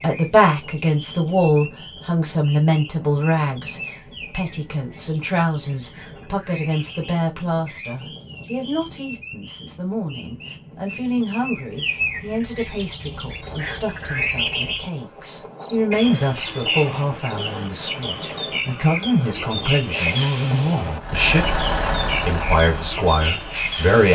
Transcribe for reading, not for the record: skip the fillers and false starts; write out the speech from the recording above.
At the back, against the wall, hung some lamentable rags, petticoats and trousers, puckered against the bare plaster. He had not eaten since the morning, and feeling hungry, he entered a pastrycook's and stuffed himself with cakes. He remained thus for a full half-hour in the street, recovering his composure more and more. "A ship?" inquired the squire, very